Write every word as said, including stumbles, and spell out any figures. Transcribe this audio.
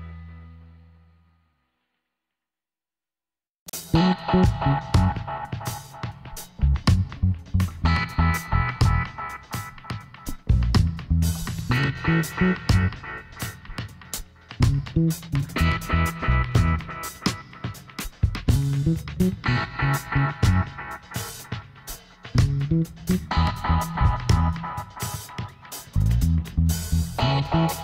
(no speech)